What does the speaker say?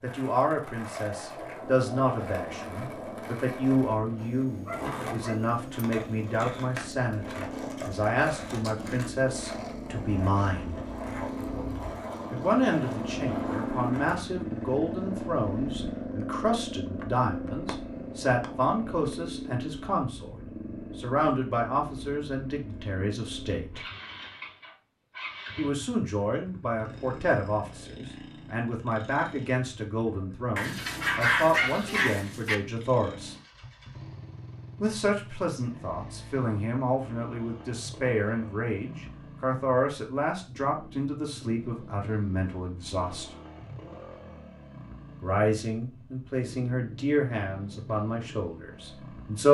that you are a princess does not abash me, but that you are you is enough to make me doubt my sanity, as I ask you, my princess, to be mine. At one end of the chamber, upon massive golden thrones encrusted with diamonds, sat Von Kossus and his consort, surrounded by officers and dignitaries of state. He was soon joined by a quartet of officers, and with my back against a golden throne, I fought once again for Dejathoris. With such pleasant thoughts filling him alternately with despair and rage, Carthoris at last dropped into the sleep of utter mental exhaustion. Rising and placing her dear hands upon my shoulders, and so